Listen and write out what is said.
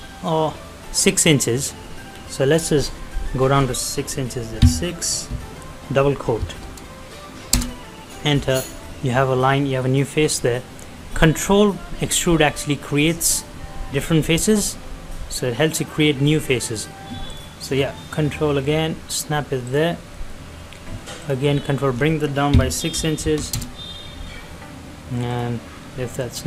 or 6 inches. So let's just go down to 6 inches. That's 6, double quote, enter. You have a line, you have a new face there. Control extrude actually creates different faces, so it helps you create new faces. So yeah, control again, snap it there. Again, control, bring that down by 6 inches, and if that's